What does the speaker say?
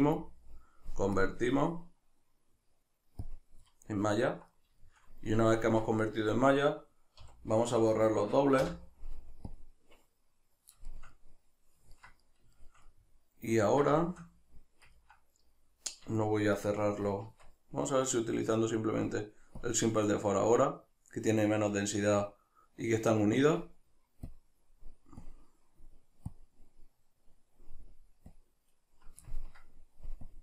convertimos en malla, y una vez que hemos convertido en malla vamos a borrar los dobles y ahora no voy a cerrarlo. Vamos a ver si utilizando simplemente el simple de for ahora, que tiene menos densidad y que están unidos.